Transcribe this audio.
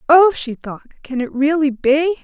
Oh, she thought, can it really be?